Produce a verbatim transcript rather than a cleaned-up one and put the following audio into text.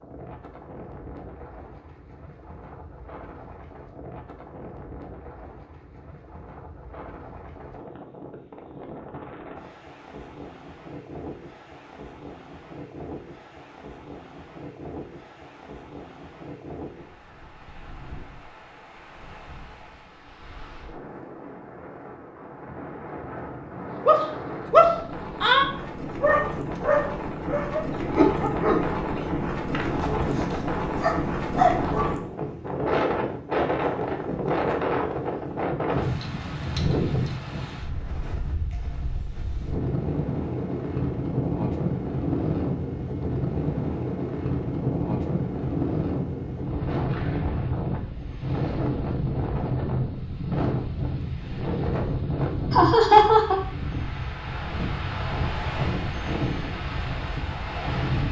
(no speech)